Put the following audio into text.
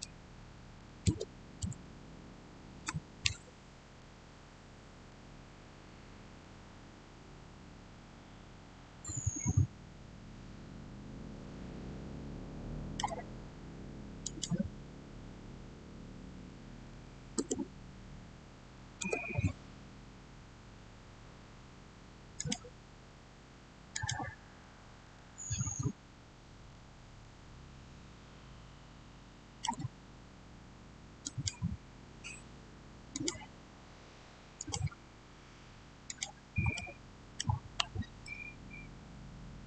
(no speech)